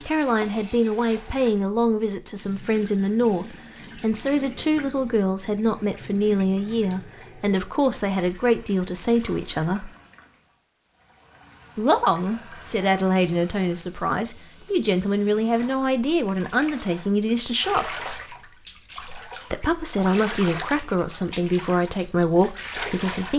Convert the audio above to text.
Caroline had been away paying a long visit to some friends in the north, and so the two little girls had not met for nearly a year, and of course they had a great deal to say to each other. "Long?" said Adelaide in a tone of surprise. "You gentlemen really have no idea what an undertaking it is to shop." "But Papa said I must eat a cracker or something before I take my walk, because I think